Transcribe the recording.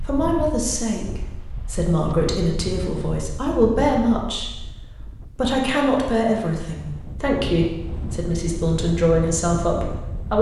"For my mother's sake," said Margaret in a tearful voice, "I will bear much, but I cannot bear everything." "Thank you," said Mrs. Thornton, drawing herself up.